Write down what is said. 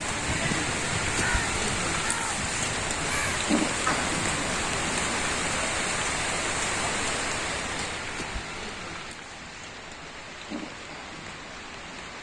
(no speech)